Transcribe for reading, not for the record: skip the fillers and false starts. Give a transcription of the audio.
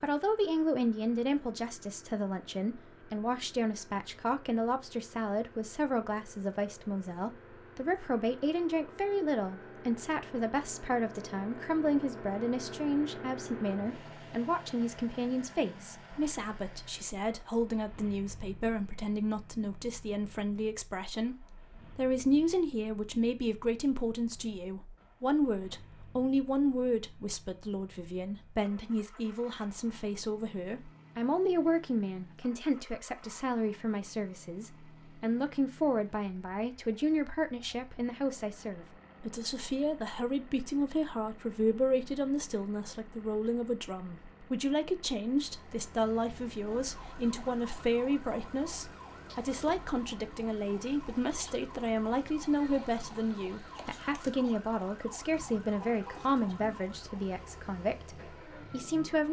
But although the Anglo-Indian did ample justice to the luncheon, and washed down a spatchcock and a lobster salad with several glasses of iced Moselle, the reprobate ate and drank very little, and sat for the best part of the time crumbling his bread in a strange, absent manner, and watching his companion's face. "Miss Abbott," she said, holding out the newspaper and pretending not to notice the unfriendly expression, "there is news in here which may be of great importance to you." "One word, only one word," whispered Lord Vivian, bending his evil, handsome face over her. "I'm only a working man, content to accept a salary for my services, and looking forward by and by to a junior partnership in the house I serve." But to Sophia the hurried beating of her heart reverberated on the stillness like the rolling of a drum. "Would you like it changed, this dull life of yours, into one of fairy brightness? I dislike contradicting a lady, but must state that I am likely to know her better than you." At half a guinea a bottle could scarcely have been a very common beverage to the ex-convict. He seemed to have